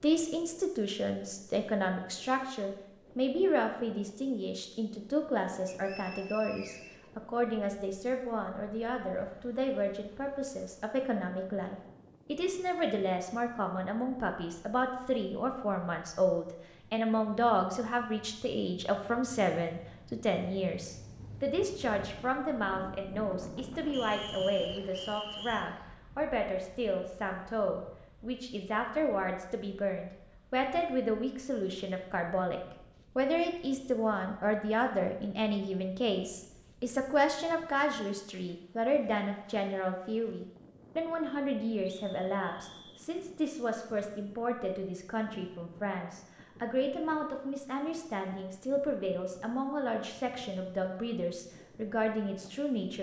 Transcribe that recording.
These institutions, the economic structure, may be roughly distinguished into two classes or categories, according as they serve one or the other of two divergent purposes of economic life. It is nevertheless more common among puppies about 3 or 4 months old, and among dogs who have reached the age of from 7 to 10 years. The discharge from the mouth and nose is to be wiped away with a soft rag, or better still, Samto, which is afterwards to be burned, wetted with a weak solution of carbolic. Whether it is the one or the other in any given case is a question of casuistry rather than of general theory. More than 100 years have elapsed since this was first imported to this country from France. A great amount of misunderstanding still prevails among a large section of dog breeders regarding its true nature